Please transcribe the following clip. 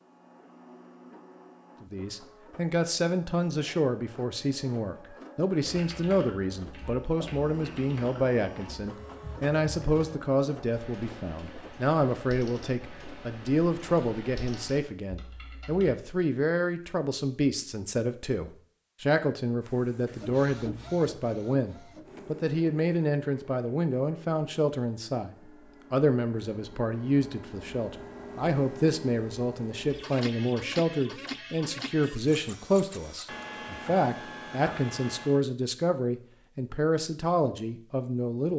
of these and got 7 tons ashore before ceasing work. Nobody seems to know the reason, but a post-mortem is being held by Atkinson, and I suppose the cause of death will be found. Now I'm afraid it will take a deal of trouble to get him safe again, and we have 3 very troublesome beasts instead of 2. Shackleton reported that the door had been forced by the wind, but that he had made an entrance by the window and found shelter inside. Other members of his party used it for shelter. I hope this may result in the ship finding a more sheltered and secure position close to us. In fact, Atkinson scores a discovery in parasitology of no little